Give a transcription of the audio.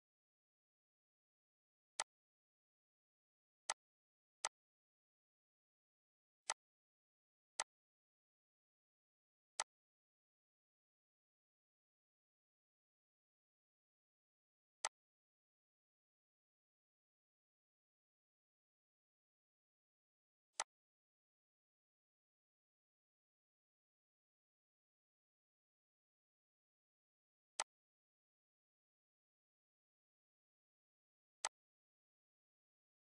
(no speech)